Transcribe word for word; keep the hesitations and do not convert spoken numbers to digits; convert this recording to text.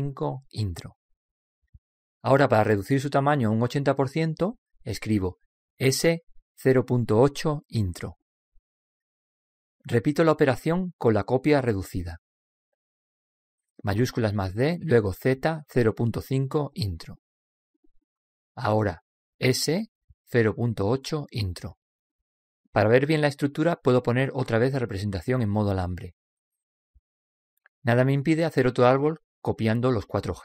cinco intro. Ahora, para reducir su tamaño a un ochenta por ciento, escribo ese cero punto ocho intro. Repito la operación con la copia reducida. Mayúsculas más D, luego Z cero punto cinco intro. Ahora S cero punto ocho intro. Para ver bien la estructura puedo poner otra vez la representación en modo alambre. Nada me impide hacer otro árbol copiando los cuatro objetos.